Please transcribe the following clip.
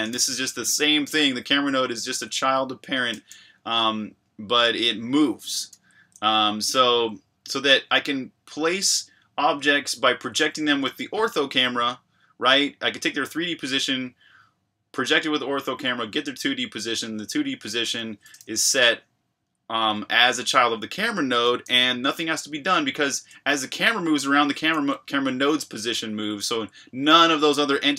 And this is just the same thing. The camera node is just a child of parent, but it moves. So that I can place objects by projecting them with the ortho camera, right? I could take their 3D position, project it with the ortho camera, get their 2D position. The 2D position is set as a child of the camera node, and nothing has to be done because as the camera moves around, the camera node's position moves. So none of those other entities